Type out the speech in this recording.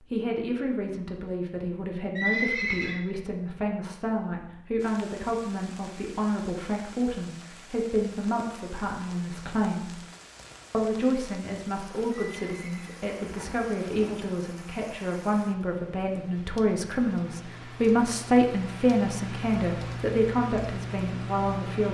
He had every reason to believe that he would have had no difficulty in arresting the famous Starlight, who under the government of the Honourable Frank Fortin has been for months a partner in his claim. While rejoicing, as must all good citizens, at the discovery of evildoers and the capture of one member of a band of notorious criminals, we must state in fairness and candour that their conduct has been, while on the field